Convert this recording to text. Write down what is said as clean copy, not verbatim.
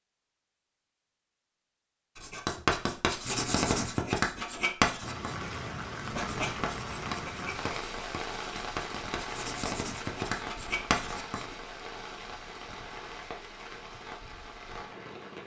(no speech)